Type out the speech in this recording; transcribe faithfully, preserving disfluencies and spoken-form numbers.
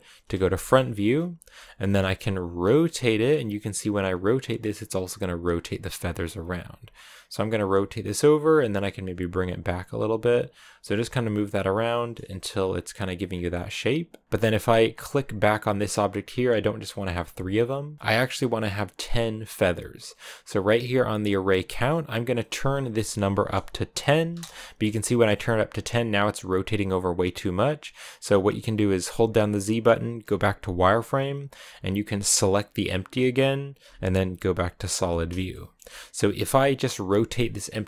to go to front view, and then I can rotate it, and you can see when I rotate this, it's also going to rotate the feathers around. So I'm going to rotate this over, and then I can maybe bring it back a little bit. So just kind of move that around until it's kind of giving you that shape. But then if I click back on this object here, I don't just want to have three of them. I actually want to have ten feathers. So right here on the array count, I'm going to turn this number up to ten. But you can see when I turn it up to ten, now it's rotating over way too much. So what you can do is hold down the Z button, go back to wireframe, and you can select the empty again, and then go back to solid view. So if I just rotate this empty